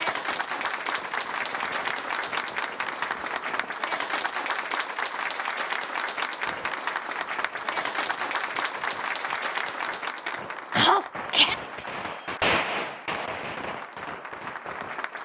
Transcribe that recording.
(no speech)